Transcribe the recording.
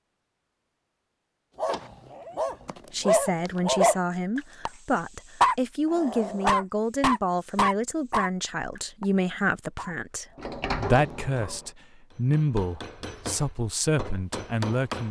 she said when she saw him, "but if you will give me your golden ball for my little grandchild, you may have the plant." That cursed, nimble, supple serpent and lurking